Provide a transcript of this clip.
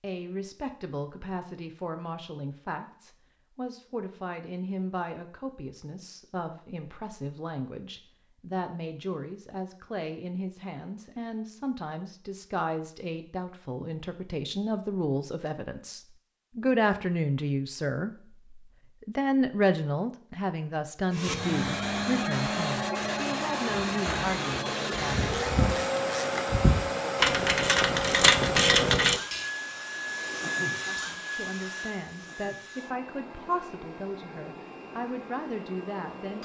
A respectable capacity for marshalling facts was fortified in him by a copiousness of impressive language that made juries as clay in his hands, and sometimes disguised a doubtful interpretation of the rules of evidence. "Good afternoon to you, sir." Then Reginald, having thus done his duty, returned home. He had no need of argument. To understand that if I could possibly go to her, I would rather do that than